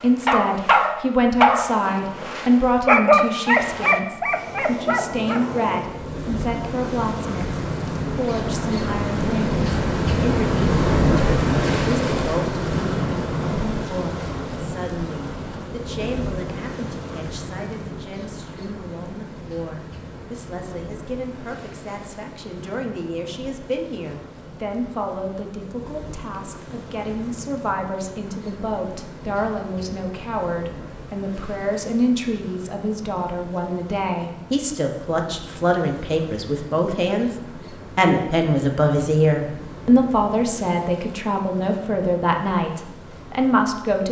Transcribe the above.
Instead, he went outside and brought in 2 sheepskins, which he stained red, and sent for a blacksmith, who forged some iron rings. Underneath them was the gold key and the fork. Suddenly the chamberlain happened to catch sight of the gems strewn along the floor. "Miss Leslie has given perfect satisfaction during the year she has been here." Then followed the difficult task of getting the survivors into the boat. Darling was no coward, and the prayers and entreaties of his daughter won the day. He still clutched fluttering papers with both hands, and the pen was above his ear. And the father said they could travel no further that night, and must go to